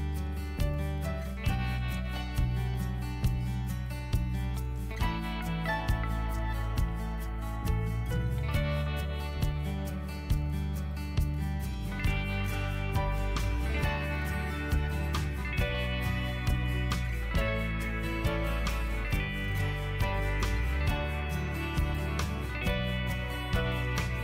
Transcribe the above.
(no speech)